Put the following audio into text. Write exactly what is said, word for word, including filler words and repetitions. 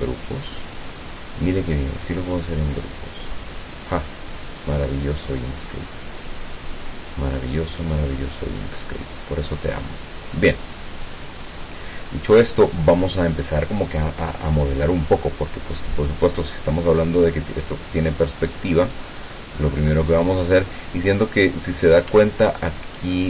grupos. Mire que bien, sí lo puedo hacer en grupos. ¡Ja! Maravilloso Inkscape. Maravilloso, maravilloso Inkscape. Por eso te amo. Bien. Dicho esto, vamos a empezar como que a, a, a modelar un poco, porque pues por supuesto si estamos hablando de que esto tiene perspectiva, lo primero que vamos a hacer, y siendo que si se da cuenta aquí